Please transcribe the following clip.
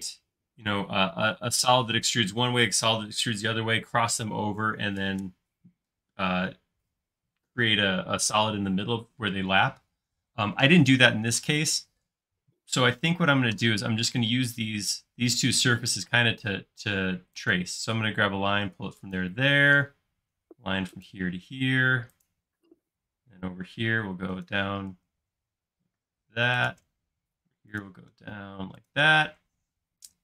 you know, a solid that extrudes one way, a solid that extrudes the other way, cross them over, and then create a solid in the middle where they lap. I didn't do that in this case. So I think what I'm going to do is I'm just going to use these two surfaces kind of to trace. So I'm going to grab a line, pull it from there to there, line from here to here, and over here we'll go down that. Here we'll go down like that.